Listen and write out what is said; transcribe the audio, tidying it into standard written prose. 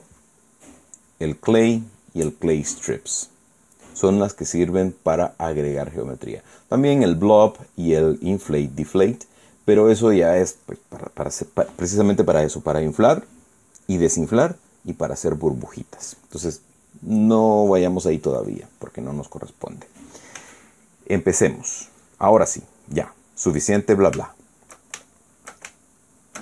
el clay y el clay strips. Son las que sirven para agregar geometría. También el blob y el inflate deflate, pero eso ya es precisamente para eso, para inflar y desinflar y para hacer burbujitas. Entonces no vayamos ahí todavía porque no nos corresponde. Empecemos. Ahora sí, ya, suficiente bla bla.